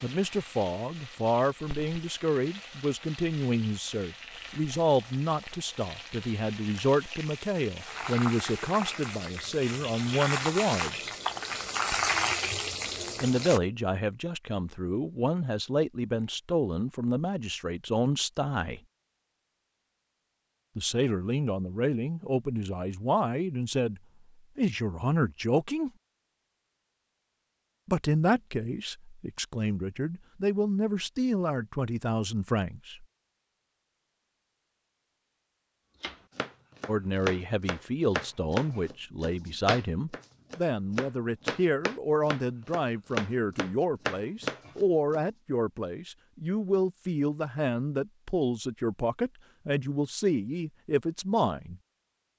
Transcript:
But Mr. Fogg, far from being discouraged, was continuing his search, resolved not to stop if he had to resort to Mackay, when he was accosted by a sailor on one of the wharves. "In the village I have just come through, one has lately been stolen from the magistrate's own sty." The sailor leaned on the railing, opened his eyes wide, and said, "Is your honor joking?" "But in that case," exclaimed Richard, "they will never steal our 20,000 francs." Ordinary heavy field stone, which lay beside him. "Then whether it's here, or on the drive from here to your place, or at your place, you will feel the hand that pulls at your pocket, and you will see if it's mine."